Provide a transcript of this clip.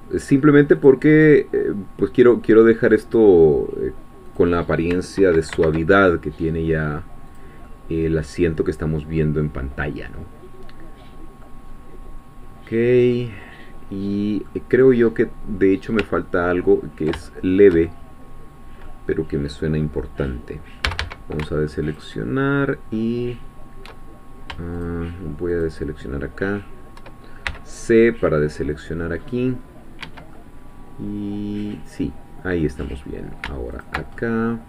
Simplemente porque pues quiero dejar esto con la apariencia de suavidad que tiene ya el asiento que estamos viendo en pantalla, ¿no? Ok, y creo yo que de hecho me falta algo que es leve, pero que me suena importante. Vamos a deseleccionar y voy a deseleccionar acá, C para deseleccionar aquí, y sí, ahí estamos bien. Ahora acá